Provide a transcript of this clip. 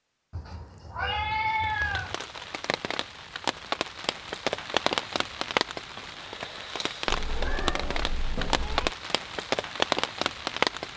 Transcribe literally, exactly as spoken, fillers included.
(no speech)